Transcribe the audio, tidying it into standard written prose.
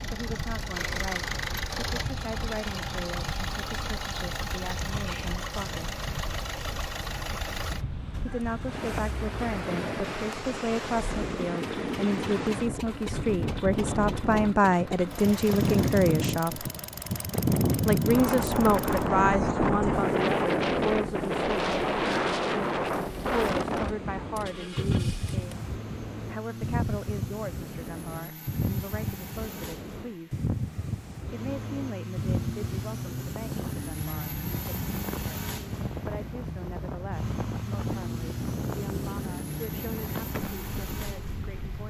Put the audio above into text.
but he was not going to write. He pushed aside the writing materials and took his purchases of the afternoon from his pocket. He did not go straight back to the Clarendon, but traced his way across Smithfield and into a busy, smoky street, where he stopped by and by at a dingy-looking courier's shop. Like rings of smoke that rise one above the other, coils of machines, coils covered by hard and gleaming scales. However, the capital is yours, Mr. Dunbar, and you have a right to dispose of it as you please. It may seem late in the day to bid you welcome to the bank, Mr. Dunbar, but I do so nevertheless, most heartily. The young monarch, who had shown an aptitude for affairs of great importance,